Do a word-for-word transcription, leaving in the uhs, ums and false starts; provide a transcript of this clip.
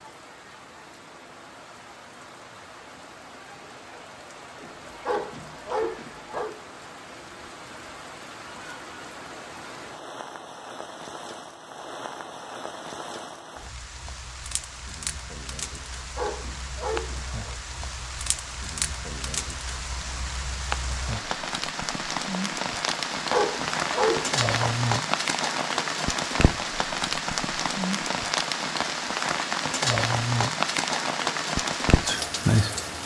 Nice.